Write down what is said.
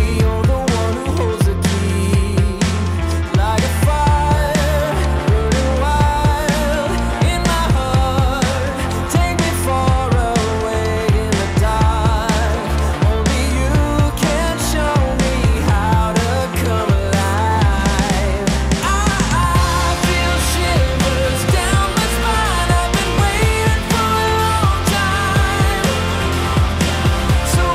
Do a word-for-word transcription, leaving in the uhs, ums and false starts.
You're the one who holds the key, like a fire burning wild in my heart. Take me far away in the dark. Only you can show me how to come alive. I, I feel shivers down my spine. I've been waiting for a long time. So